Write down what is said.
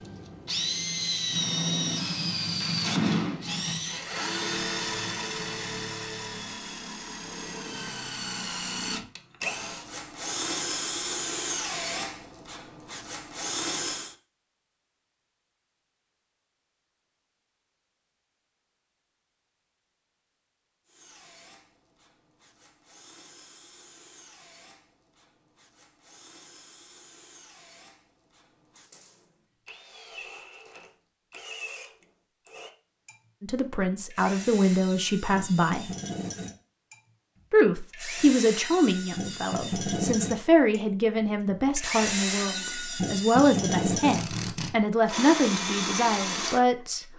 To the prince out of the window as she passed by. Truth, he was a charming young fellow, since the fairy had given him the best heart in the world, as well as the best head, and had left nothing to be desired, but